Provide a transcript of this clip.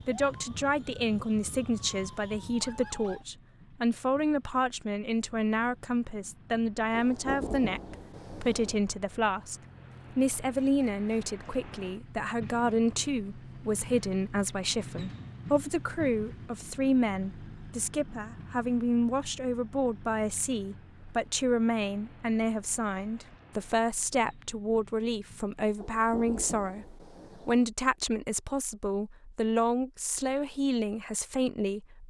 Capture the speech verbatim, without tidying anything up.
The doctor dried the ink on the signatures by the heat of the torch, unfolding the parchment into a narrower compass than the diameter of the neck, put it into the flask. Miss Evelina noted quickly that her garden, too, was hidden as by chiffon. Of the crew of three men, the skipper having been washed overboard by a sea, but two remain, and they have signed the first step toward relief from overpowering sorrow. When detachment is possible, the long, slow healing has faintly